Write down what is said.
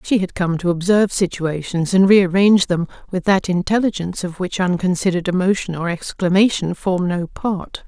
She had come to observe situations and rearrange them with that intelligence of which unconsidered emotion or exclamation form no part.